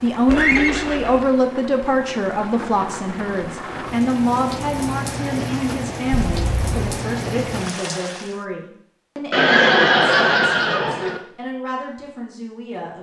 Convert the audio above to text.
The owner usually overlooked the departure of the flocks and herds, and the mob had marked him and his family for the first victims of their fury. And in a rather different Zulia